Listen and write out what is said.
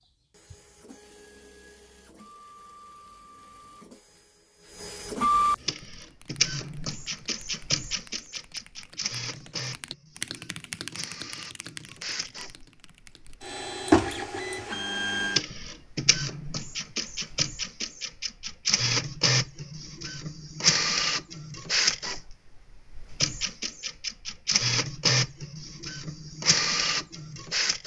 (no speech)